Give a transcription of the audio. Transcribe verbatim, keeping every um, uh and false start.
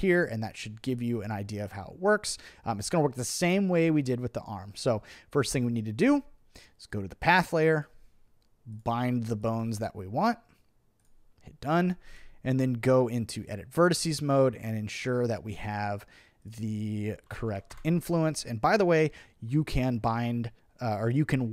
here, and that should give you an idea of how it works. Um, it's going to work the same way we did with the arm. So first thing we need to do is go to the path layer, bind the bones that we want, hit done, and then go into edit vertices mode and ensure that we have the correct influence. And by the way, you can bind uh, or you can